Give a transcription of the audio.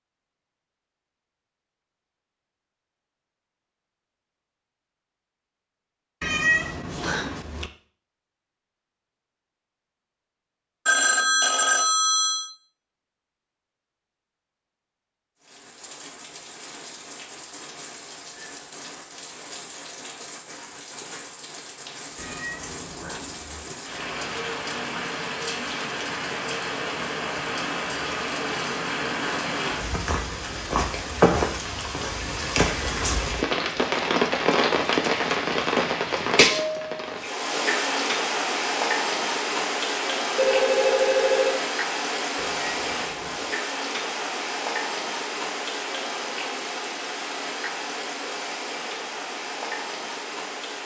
(no speech)